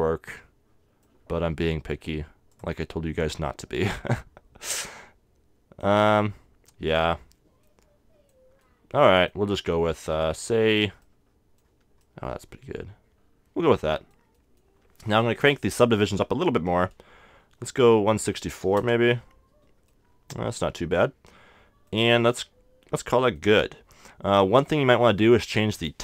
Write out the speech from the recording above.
work, but I'm being picky, like I told you guys not to be. Yeah. Alright, we'll just go with, say... Oh, that's pretty good. We'll go with that. Now I'm going to crank these subdivisions up a little bit more. Let's go 164, maybe. That's not too bad. And let's call it good. One thing you might want to do is change the